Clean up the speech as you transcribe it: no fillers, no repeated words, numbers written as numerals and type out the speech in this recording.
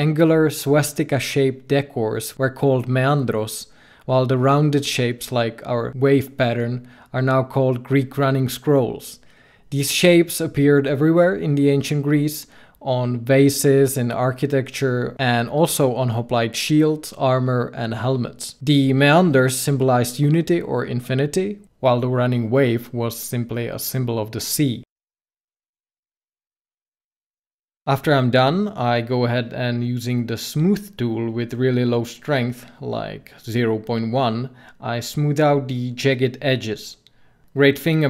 Angular swastika-shaped decors were called meandros, while the rounded shapes like our wave pattern are now called Greek running scrolls. These shapes appeared everywhere in the ancient Greece, on vases in architecture, and also on hoplite shields, armor, and helmets. The meanders symbolized unity or infinity, while the running wave was simply a symbol of the sea. After I'm done, I go ahead and using the smooth tool with really low strength, like 0.1, I smooth out the jagged edges. Great thing